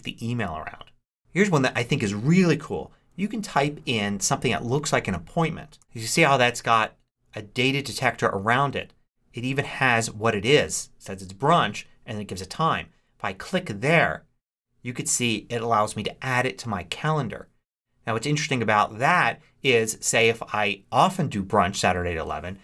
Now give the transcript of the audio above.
the email around. Here's one that I think is really cool. You can type in something that looks like an appointment. You see how that's got a data detector around it. It even has what it is. It says it's brunch and it gives a time. If I click there, you could see it allows me to add it to my calendar. Now what's interesting about that is, say if I often do brunch Saturday at 11,